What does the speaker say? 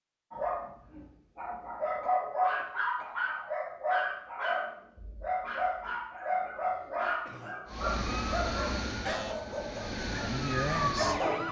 (no speech)